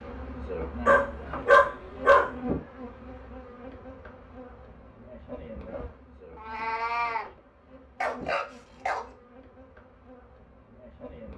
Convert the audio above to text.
So